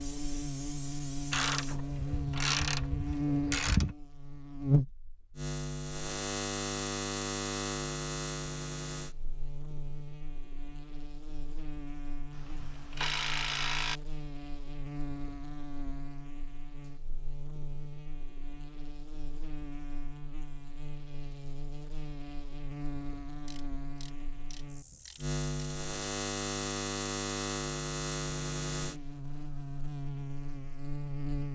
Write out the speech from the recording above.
(no speech)